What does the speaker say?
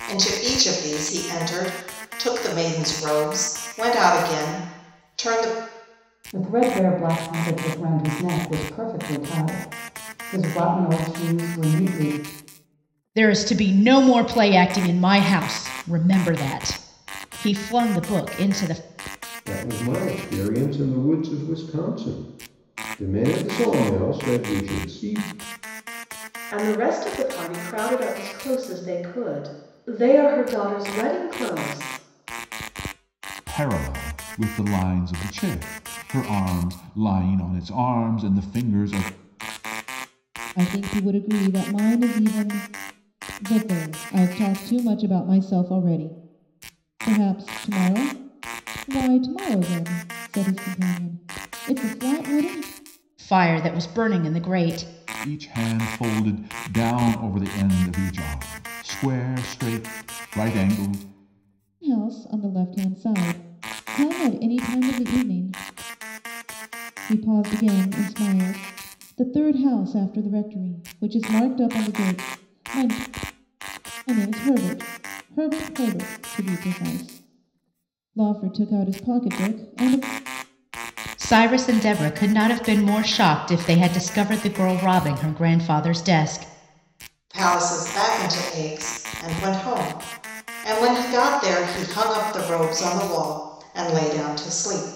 Into each of these he entered, took the maiden's robes, went out again, turned the threadbare black handkerchief round his neck was perfectly tied. His rotten old shoes were neatly. There is to be no more play acting in my house. Remember that. He flung the book into the... That was my experience in the woods of Wisconsin. The man at the sawmill said we should see. And the rest of the party crowded up as close as they could. They are her daughter's wedding clothes. Parallel with the lines of the chair, her arms lying on its arms and the fingers of... I think you would agree that mine is even... But there, I've talked too much about myself already. Perhaps tomorrow? Why, tomorrow then, said his companion. It's a flat wooden fire that was burning in the grate. Each hand folded down over the end of each arm. Square, straight, right angled. House on the left-hand side. Come at any time of the evening. He paused again and smiled. The third house after the rectory, which is marked up on the gate. My name is Herbert. Herbert, to be precise. Lawford took out his pocketbook and... Cyrus and Deborah could not have been more shocked if they had discovered the girl robbing her grandfather's desk. Pallas was back into eggs and went home. And when he got there, he hung up the robes on the wall and lay down to sleep.